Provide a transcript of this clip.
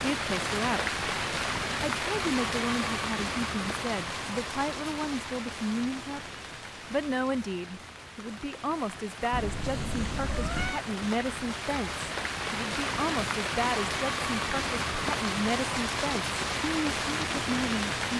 We've kissed her out. I tried to make the woman cup Patty Peachy instead, the quiet little one who stole the communion cup. But no, indeed. It would be almost as bad as Judson Parker's patent medicine fence. It would be almost as bad as Judson Parker's patent medicine fence. He was